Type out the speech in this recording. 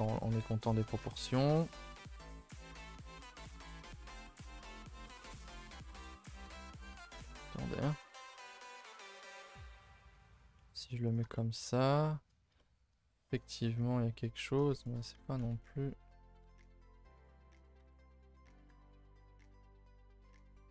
On est content des proportions. Attendez. Si je le mets comme ça, effectivement il y a quelque chose, mais c'est pas non plus...